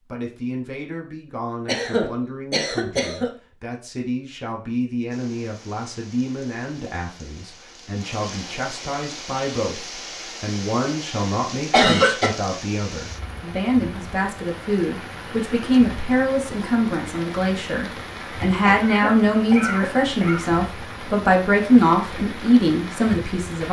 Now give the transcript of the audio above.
But if the invader be gone after plundering the country, that city shall be the enemy of Lacedaemon and Athens, and shall be chastised by both, and one shall not make peace without the other. Abandoned his basket of food, which became a perilous encumbrance on the glacier, and had now no means of refreshing himself but by breaking off and eating some of the pieces of